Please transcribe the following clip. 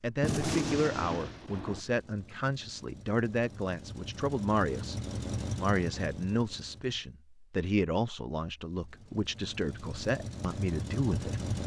At that particular hour, when Cosette unconsciously darted that glance which troubled Marius, Marius had no suspicion that he had also launched a look which disturbed Cosette. "What do you want me to do with it?"